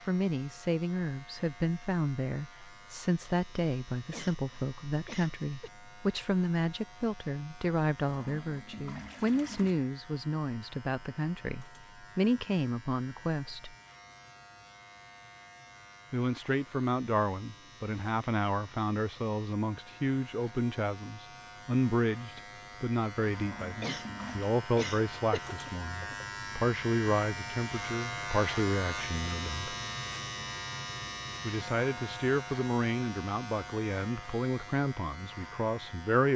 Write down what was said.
for many saving herbs have been found there since that day by the simple folk of that country, which from the magic philtre derived all their virtue. When this news was noised about the country, many came upon the quest. We went straight for Mount Darwin, but in half an hour found ourselves amongst huge open chasms, unbridged, but not very deep, I think. We all felt very slack this morning. Partially rise of temperature, partially reaction, no doubt. We decided to steer for the moraine under Mount Buckley and, pulling with crampons, we crossed some very